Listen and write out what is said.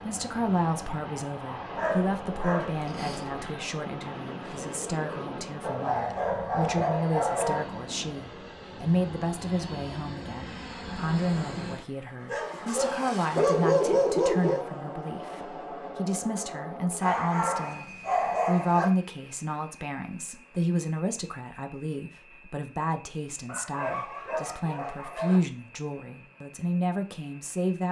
Mr. Carlyle's part was over. He left the poor band exile to a short interview with his hysterical and tearful mother, Richard nearly as hysterical as she, and made the best of his way home again, pondering over what he had heard. Mr. Carlyle did not attempt to turn her from her belief. He dismissed her and sat on still, revolving the case in all its bearings. That he was an aristocrat, I believe, but of bad taste and style, displaying a profusion of jewelry. And he never came save that